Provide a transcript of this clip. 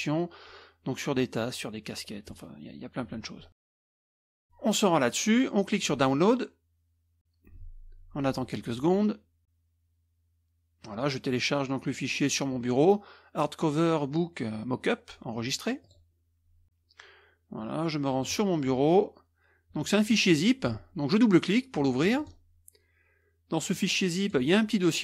donc sur des tasses, sur des casquettes, enfin il y a plein de choses. On se rend là-dessus, on clique sur Download, on attend quelques secondes, voilà, je télécharge donc le fichier sur mon bureau, Hardcover Book Mockup, enregistré. Voilà, je me rends sur mon bureau, donc c'est un fichier zip, donc je double-clique pour l'ouvrir. Dans ce fichier zip, il y a un petit dossier